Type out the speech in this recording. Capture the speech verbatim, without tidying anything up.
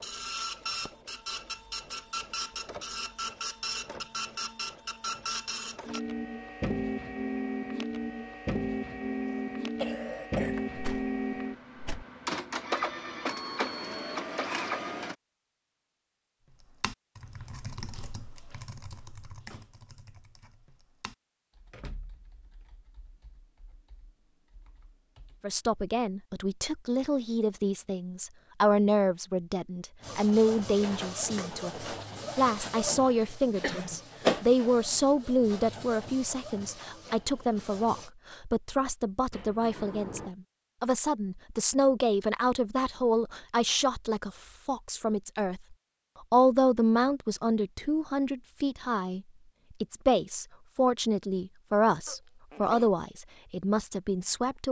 Stop again. But we took little heed of these things. Our nerves were deadened, and no danger seemed to us. Last, I saw your fingertips. They were so blue that for a few seconds I took them for rock, but thrust the butt of the rifle against them. Of a sudden, the snow gave, and out of that hole I shot like a fox from its earth. Although the mount was under two hundred feet high, its base, fortunately for us, for otherwise it must have been swept